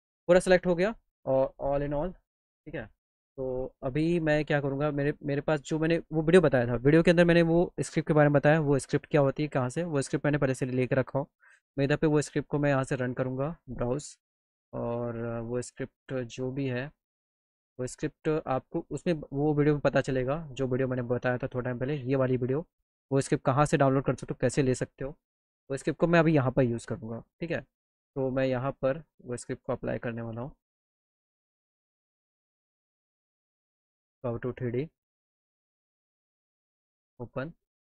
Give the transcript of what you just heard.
पूरा सेलेक्ट हो गया और ऑल इन ऑल, ठीक है। तो अभी मैं क्या करूँगा, मेरे पास जो मैंने वो वीडियो बताया था, वीडियो के अंदर मैंने वो स्क्रिप्ट के बारे में बताया, वो स्क्रिप्ट क्या होती है, कहाँ से, वो स्क्रिप्ट मैंने पहले से लेकर रखा हूँ। मैं इधर पे वो स्क्रिप्ट को मैं यहाँ से रन करूँगा ब्राउज़, और वो स्क्रिप्ट जो भी है वो स्क्रिप्ट आपको उसमें वो वीडियो में पता चलेगा, जो वीडियो मैंने बताया था थोड़ा टाइम पहले, ये वाली वीडियो, वो स्क्रिप्ट कहाँ से डाउनलोड कर सकते हो, कैसे ले सकते हो, वो स्क्रिप्ट को मैं अभी यहाँ पर यूज़ करूँगा, ठीक है। तो मैं यहाँ पर वो स्क्रिप्ट को अप्लाई करने वाला हूँ, Curve to 3D, ओपन,